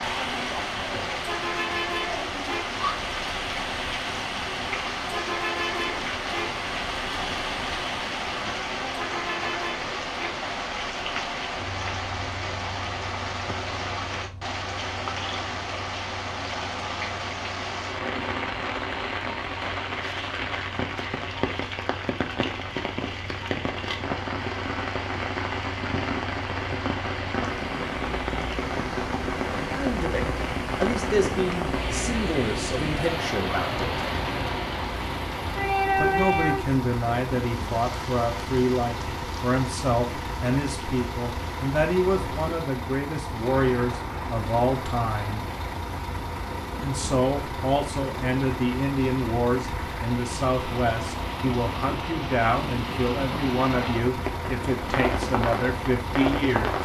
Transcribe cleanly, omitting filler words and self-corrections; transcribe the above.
At least there's been singleness of intention around it. But nobody can deny that he fought for a free life for himself and his people, and that he was one of the greatest warriors of all time. And so also ended the Indian Wars in the Southwest. He will hunt you down and kill every one of you if it takes another 50 years.